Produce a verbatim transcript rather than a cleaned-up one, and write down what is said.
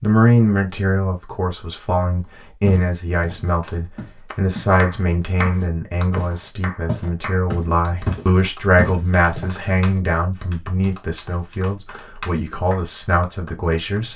The marine material, of course, was falling in as the ice melted, and the sides maintained an angle as steep as the material would lie. Bluish, draggled masses hanging down from beneath the snowfields, what you call the snouts of the glaciers.